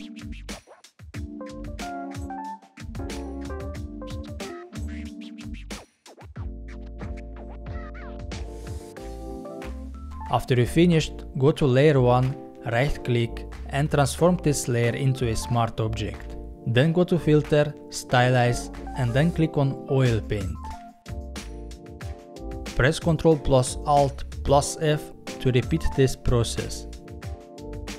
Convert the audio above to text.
After you finished, go to Layer 1, right-click and transform this layer into a smart object. Then go to Filter, Stylize and then click on Oil Paint. Press Ctrl+Alt+F to repeat this process.